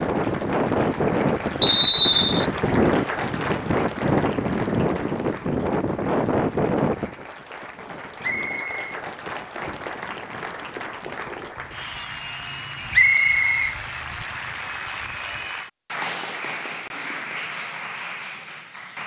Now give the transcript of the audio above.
(no speech)